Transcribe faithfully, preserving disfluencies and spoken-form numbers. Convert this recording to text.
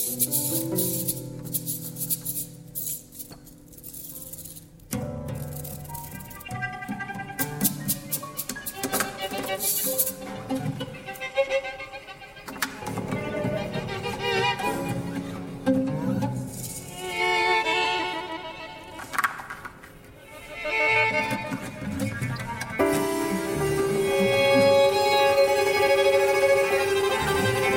(no speech)